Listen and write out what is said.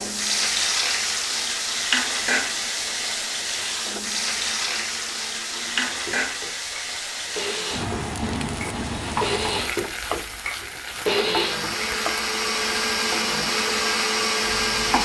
(no speech)